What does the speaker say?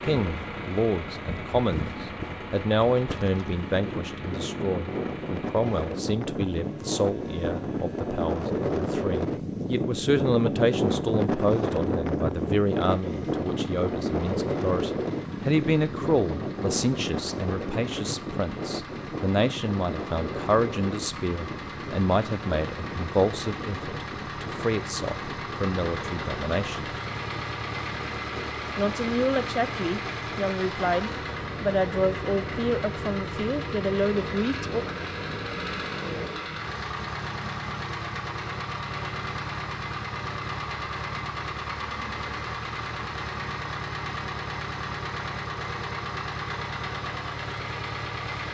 King, lords, and commons had now in turn been vanquished and destroyed, and Cromwell seemed to be left the sole heir of the powers of all three. Yet were certain limitations still imposed on him by the very army to which he owed his immense authority. Had he been a cruel, licentious, and rapacious prince, the nation might have found courage in despair, and might have made a convulsive effort to free itself from military domination. "Not in rule exactly," Jan replied, "but I drove all fear up from the field with a load of reeds or